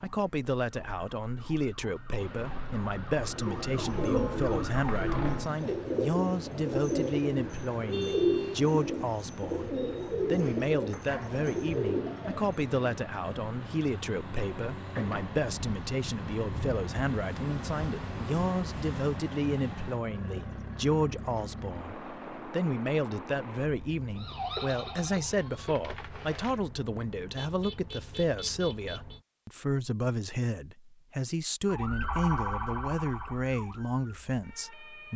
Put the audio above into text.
I copied the letter out on heliotrope paper in my best imitation of the old fellow's handwriting and signed it. Yours devotedly and imploringly, George Osborne. Then we mailed it that very evening. I copied the letter out on heliotrope paper in my best imitation of the old fellow's handwriting and signed it. Yours devotedly and imploringly, George Osborne. Then we mailed it that very evening. Well, as I said before, I toddled to the window to have a look at the fair Sylvia. Furs above his head as he stood in an angle of the weather-gray longer fence.